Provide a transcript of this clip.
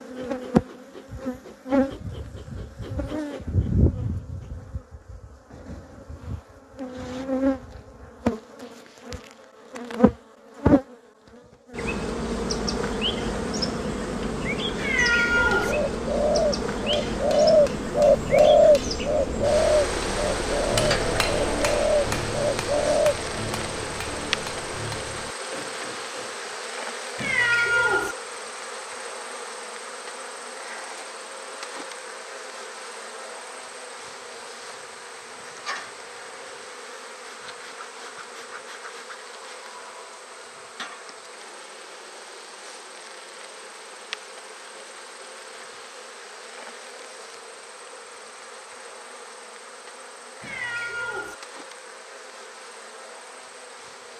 (no speech)